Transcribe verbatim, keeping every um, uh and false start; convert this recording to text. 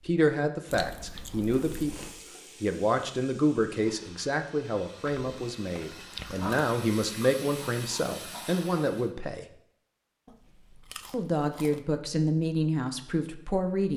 Peter had the facts. He knew the people. He had watched in the Goober case exactly how a frame-up was made, and now he must make one for himself, and one that would pay. Dog-eared books in the meeting house proved poor reading.